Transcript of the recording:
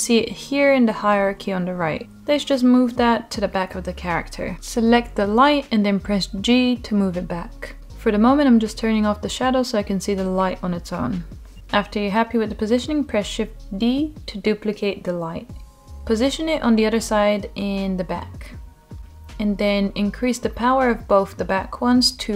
See it here in the hierarchy on the right. Let's just move that to the back of the character. Select the light and then press G to move it back. For the moment I'm just turning off the shadow so I can see the light on its own. After you're happy with the positioning, press Shift D to duplicate the light. Position it on the other side in the back. And then increase the power of both the back ones to